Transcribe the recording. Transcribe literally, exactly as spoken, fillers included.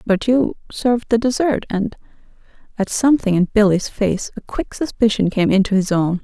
but you served the dessert, and—" At something in Billy's face, a quick suspicion came into his own.